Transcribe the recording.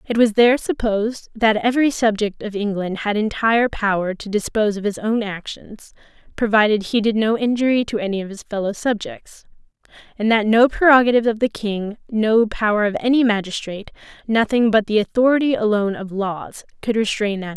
It was there supposed that every subject of England had entire power to dispose of his own actions, provided he did no injury to any of his fellow subjects, and that no prerogative of the king, no power of any magistrate, nothing but the authority alone of laws, could restrain that